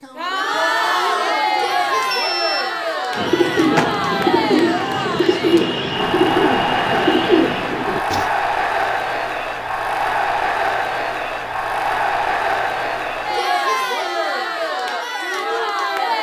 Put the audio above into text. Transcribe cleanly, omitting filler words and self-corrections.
(no speech)